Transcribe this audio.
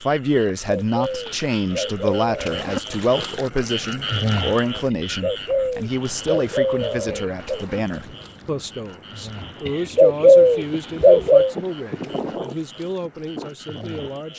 5 years had not changed the latter as to wealth or position or inclination, and he was still a frequent visitor at the Banner. Stones, whose jaws are fused into a flexible ring, and whose gill openings are simply a large